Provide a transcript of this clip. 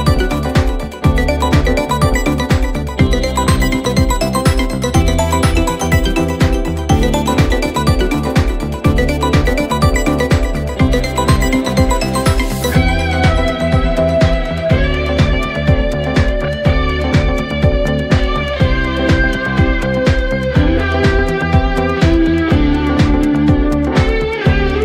(no speech)